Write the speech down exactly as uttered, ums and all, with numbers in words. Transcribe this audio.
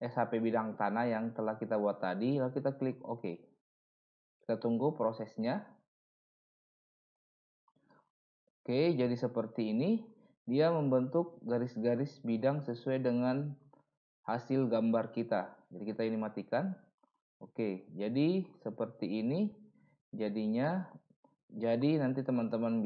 S H P bidang tanah yang telah kita buat tadi, lalu kita klik OK. Kita tunggu prosesnya. Oke, jadi seperti ini. Dia membentuk garis-garis bidang sesuai dengan hasil gambar kita. Jadi kita ini matikan. Oke, jadi seperti ini jadinya. Jadi nanti teman-teman